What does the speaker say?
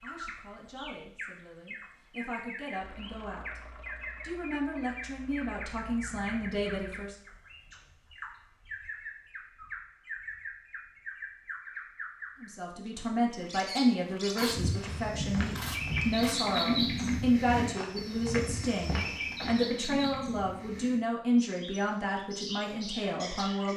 I should call it jolly, said Lily, if I could get up and go out. Do you remember lecturing me about talking slang the day that he first... himself to be tormented by any of the reverses which affection no sorrow, ingratitude would lose its sting, and the betrayal of love would do no injury beyond that which it might entail upon worldly